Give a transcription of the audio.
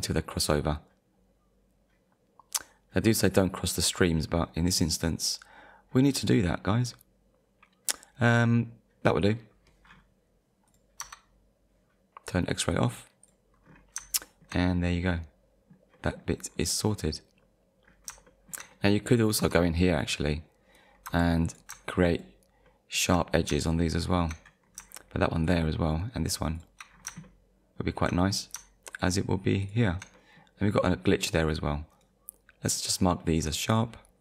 until they cross over. They do say don't cross the streams, but in this instance, we need to do that, guys. That will do. Turn X-ray off. And there you go. That bit is sorted. Now you could also go in here actually and create sharp edges on these as well. But that one there as well, and this one would be quite nice, as it will be here. And we've got a glitch there as well. Let's just mark these as sharp,